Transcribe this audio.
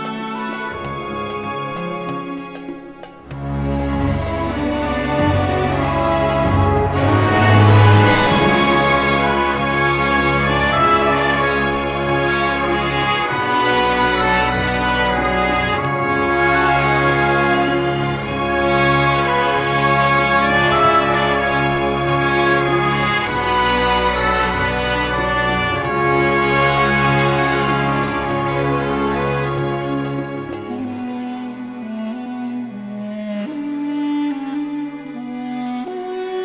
(no speech)